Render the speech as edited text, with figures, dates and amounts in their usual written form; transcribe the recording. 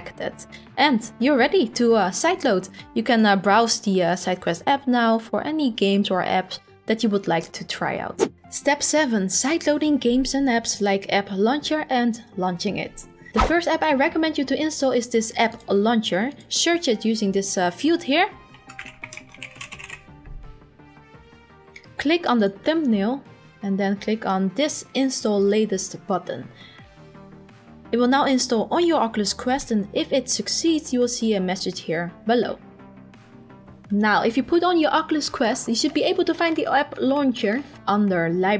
And you're ready to sideload. You can browse the SideQuest app now for any games or apps that you would like to try out. Step 7. Sideloading games and apps like App Launcher and launching it. The first app I recommend you to install is this App Launcher. Search it using this field here. Click on the thumbnail and then click on this Install Latest button. It will now install on your Oculus Quest, and if it succeeds, you will see a message here below. Now, if you put on your Oculus Quest, you should be able to find the App Launcher under Library.